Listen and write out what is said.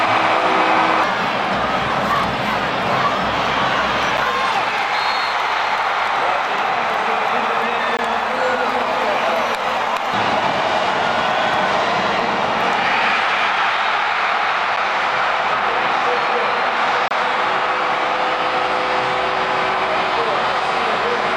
(no speech)